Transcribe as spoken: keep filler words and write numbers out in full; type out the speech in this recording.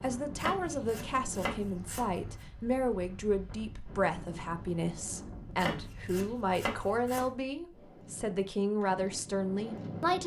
As the towers of the castle came in sight, Merriwig drew a deep breath of happiness. "And who might Coronel be?" said the king rather sternly. "Might